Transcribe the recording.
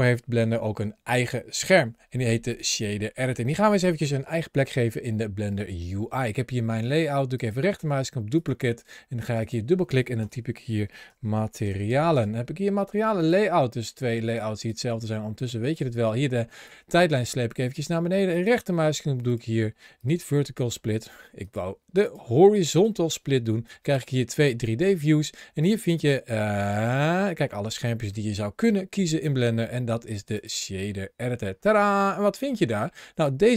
heeft Blender ook een eigen scherm. En die heet de Shader Edit. En die gaan we eens eventjes een eigen plek geven in de Blender UI. Ik heb hier mijn layout. Doe ik even rechtermuisknop duplicate. En dan ga ik hier dubbelklikken en dan typ ik hier materialen. Dan heb ik hier materialen layout. Dus 2 layouts die hetzelfde zijn. Ondertussen weet je het wel. Hier de tijdlijn sleep ik eventjes naar beneden. En rechtermuisknop doe ik hier niet vertical split. Ik wou de horizontal split doen. Dan krijg ik hier 2 3D views. En hier vind je, kijk, alle schermpjes die je zou kunnen kiezen in Blender. En dat is de Shader Editor. Tadaa! En wat vind je daar? Nou, deze